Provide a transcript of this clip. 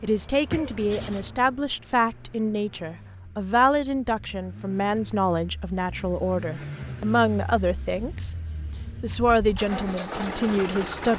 It is taken to be an established fact in nature, a valid induction from man's knowledge of natural order. Among other things," the swarthy gentleman continued his studied